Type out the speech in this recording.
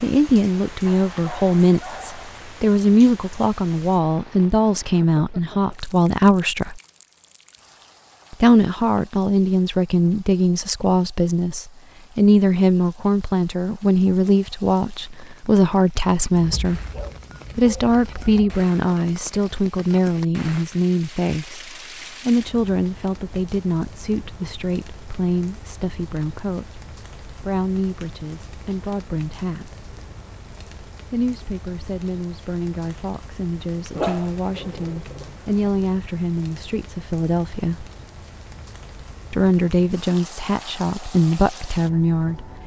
The Indian looked me over whole minutes. There was a musical clock on the wall, and dolls came out and hopped while the hour struck. Down at heart, all Indians reckon digging's a squaw's business, and neither him nor Cornplanter, when he relieved to watch, was a hard taskmaster. But his dark, beady brown eyes still twinkled merrily in his lean face, and the children felt that they did not suit the straight, plain, stuffy brown coat, brown knee breeches, and broad-brimmed hat. The newspaper said men was burning Guy Fawkes images of General Washington and yelling after him in the streets of Philadelphia. Under David Jones's hat shop in the Buck Tavern yard,